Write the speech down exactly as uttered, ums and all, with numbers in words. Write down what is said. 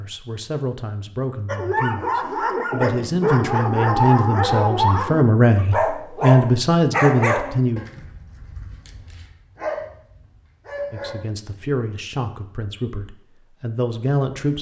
were several times broken by the Punics, but his infantry maintained themselves in firm array, and besides giving a continued against the furious shock of Prince Rupert, and those gallant troops